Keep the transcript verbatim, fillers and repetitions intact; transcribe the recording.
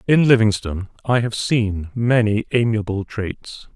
In Livingstone, I have seen many amiable traits.